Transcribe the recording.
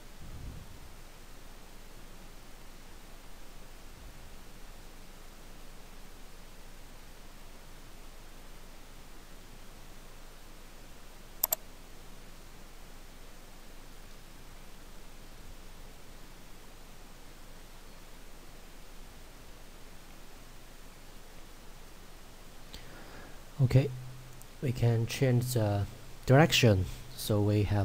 Okay, we can change the direction, so we have